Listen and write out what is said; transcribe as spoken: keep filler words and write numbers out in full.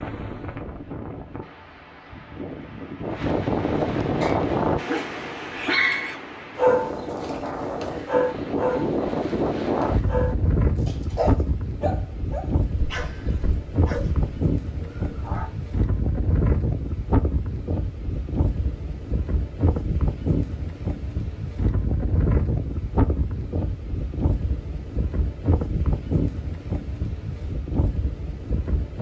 (no speech)